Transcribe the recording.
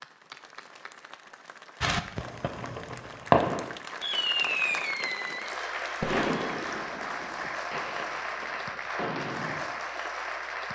(no speech)